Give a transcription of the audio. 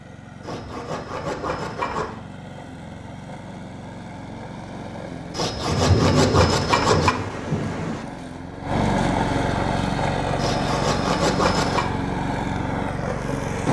(no speech)